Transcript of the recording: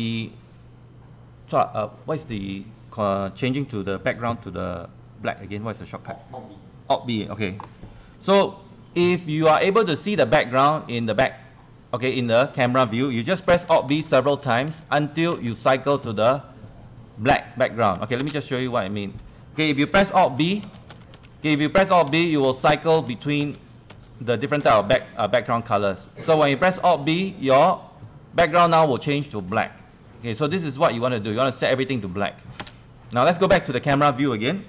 what is the changing to the background to the black again? What is the shortcut? Alt B. Okay. So if you are able to see the background in the back, okay, in the camera view, you just press Alt B several times until you cycle to the black background. Okay, let me just show you what I mean. Okay, if you press Alt B, you will cycle between the different type of background colors. So when you press Alt B, your background now will change to black. Okay, so this is what you want to do. You want to set everything to black. Now let's go back to the camera view again.